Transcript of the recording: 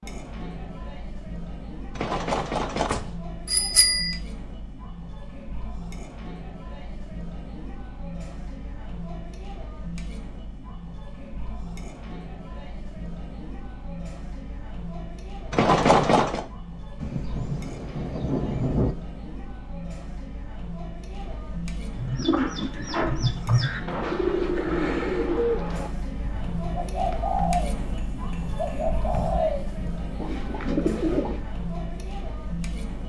(no speech)